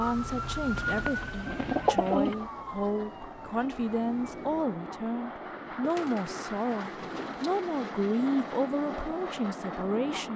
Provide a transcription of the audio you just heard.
glance had changed everything, joy, hope, confidence, all returned. No more sorrow, no more grief over approaching separation.